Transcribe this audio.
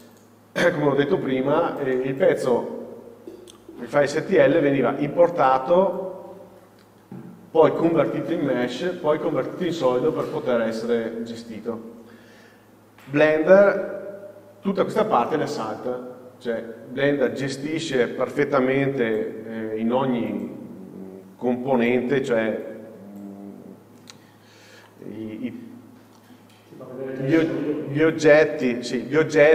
come ho detto prima, il pezzo, il file STL veniva importato, poi convertito in mesh, poi convertito in solido per poter essere gestito. Blender, tutta questa parte la salta, cioè Blender gestisce perfettamente in ogni componente, cioè gli oggetti